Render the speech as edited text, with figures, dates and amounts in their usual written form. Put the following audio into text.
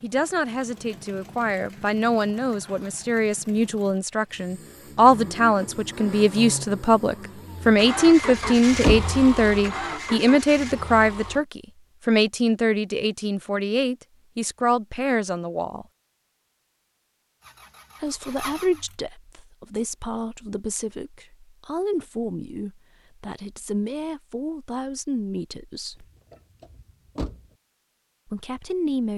He does not hesitate to acquire, by no one knows what mysterious mutual instruction, all the talents which can be of use to the public. From 1815 to 1830, he imitated the cry of the turkey. From 1830 to 1848, he scrawled pears on the wall. As for the average depth of this part of the Pacific, I'll inform you that it's a mere 4,000 meters. When Captain Nemo